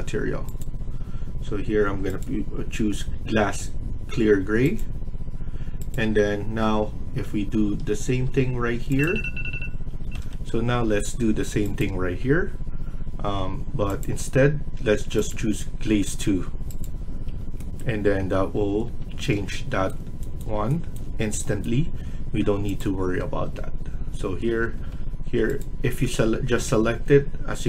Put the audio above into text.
material. So here I'm going to choose glass clear gray, and then now if we do the same thing right here, so now let's do the same thing right here, but instead let's just choose glaze 2, and then that will change that one instantly. We don't need to worry about that. So here if you just select it, as